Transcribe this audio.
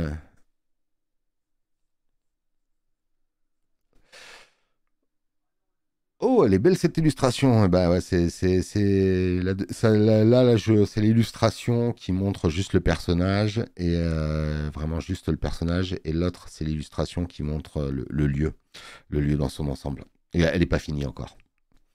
Oh, elle est belle cette illustration. Bah ouais, c'est l'illustration qui montre juste le personnage et vraiment juste le personnage, et l'autre c'est l'illustration qui montre le lieu dans son ensemble. Et elle n'est pas finie encore.